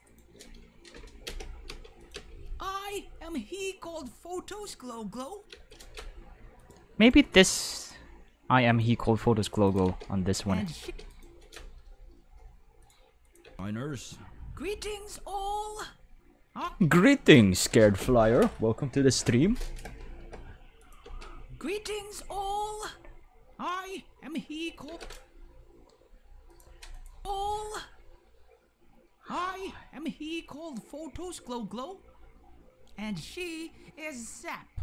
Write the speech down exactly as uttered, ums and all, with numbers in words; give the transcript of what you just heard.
I am he called Photos Glow Glow. Maybe this... I am he called Photos Glow Glow on this one. My nurse. Greetings all. Huh? Greetings, Scared Flyer. Welcome to the stream. Greetings all. I am he called... All. I am he called Photos Glow Glow. And she is Zap.